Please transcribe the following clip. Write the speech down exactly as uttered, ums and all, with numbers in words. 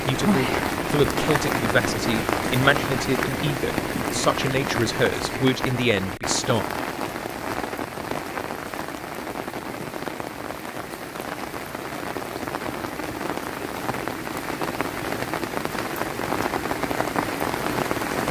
beautiful, full of Celtic vivacity, imaginative and eager, such a nature as hers would in the end be starved.